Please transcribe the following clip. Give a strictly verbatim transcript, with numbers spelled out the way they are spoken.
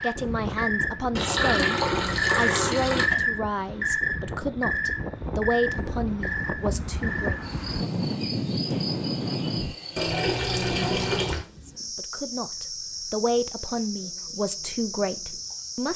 Getting my hands upon the stone, I strove to rise, but could not. The weight upon me was too great. But could not. The weight upon me was too great.